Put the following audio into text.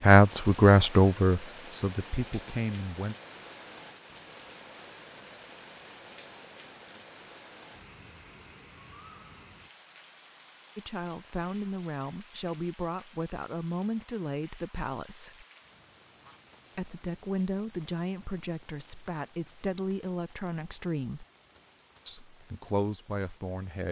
Paths were grassed over so that people came and went. A child found in the realm shall be brought without a moment's delay to the palace. At the deck window, the giant projector spat its deadly electronic stream. Enclosed by a thorn hedge,